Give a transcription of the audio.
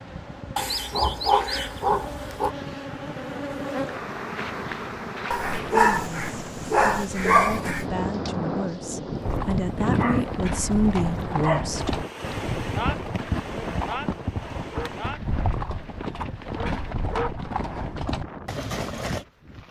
It was a matter of bad to worse, and at that rate would soon be worst.